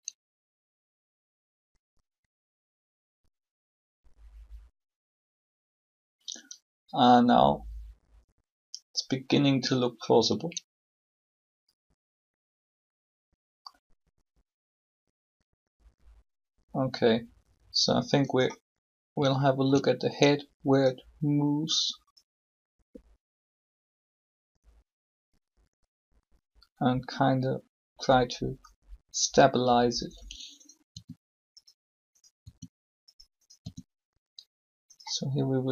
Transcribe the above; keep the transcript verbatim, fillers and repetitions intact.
Ah, now it's beginning to look plausible. Okay, so I think we we'll have a look at the head where it moves. And kind of try to stabilize it. So here we will